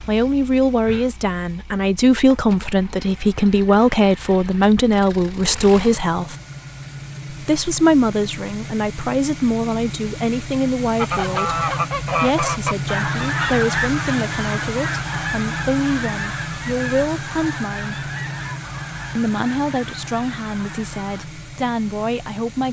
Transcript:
My only real worry is Dan, and I do feel confident that if he can be well cared for, the mountain ale will restore his health. This was my mother's ring, and I prize it more than I do anything in the wide world. Yes, he said gently, there is one thing that can alter it, and only one, your will and mine. And the man held out a strong hand as he said, Dan, boy, I hope my